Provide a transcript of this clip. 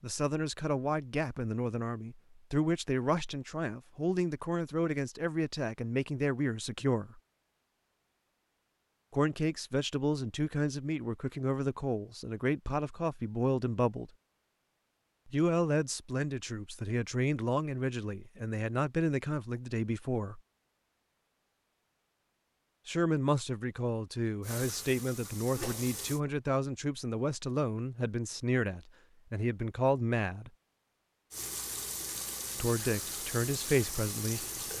The Southerners cut a wide gap in the Northern army, through which they rushed in triumph, holding the Corinth road against every attack and making their rear secure. Corn cakes, vegetables, and 2 kinds of meat were cooking over the coals, and a great pot of coffee boiled and bubbled. Ewell led splendid troops that he had trained long and rigidly, and they had not been in the conflict the day before. Sherman must have recalled, too, how his statement that the North would need 200,000 troops in the West alone had been sneered at, and he had been called mad. Torr Dick turned his face presently,